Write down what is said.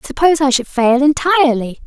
Suppose I should fail entirely.